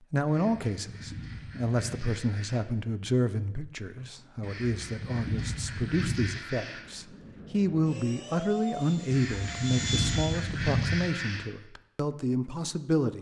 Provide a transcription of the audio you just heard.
Now, in all cases, unless the person has happened to observe in pictures how it is that artists produce these effects, he will be utterly unable to make the smallest approximation to it. Felt the impossibility